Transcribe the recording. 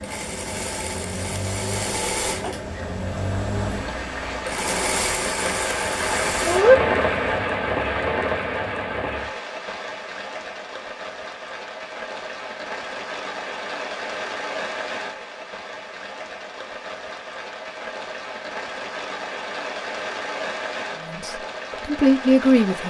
Completely agree with her.